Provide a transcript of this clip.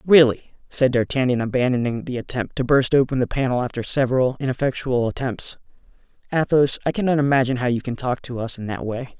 "Really," said D'Artagnan, abandoning the attempt to burst open the panel after several ineffectual attempts. "Athos, I cannot imagine how you can talk to us in that way."